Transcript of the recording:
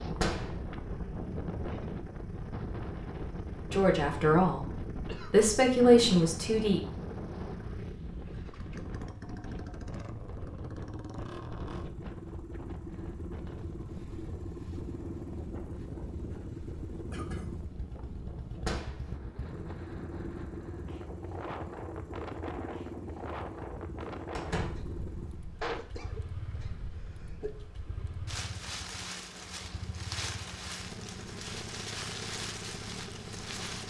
George, after all. This speculation was too deep.